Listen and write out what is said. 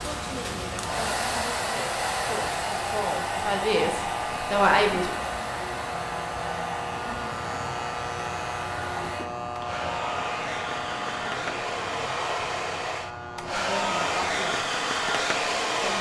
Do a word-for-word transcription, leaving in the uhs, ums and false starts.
Five years, they were able to.